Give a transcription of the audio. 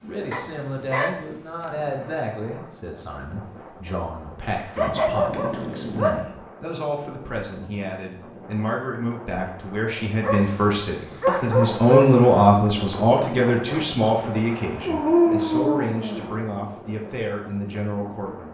"Pretty similar, Dad, but not adzactly," said Simon, drawing a pack from his pocket to explain. "That is all for the present," he added, and Margaret moved back to where she had been first sitting. He felt that his own little office was altogether too small for the occasion, and so arranged to bring off the affair in the general courtroom.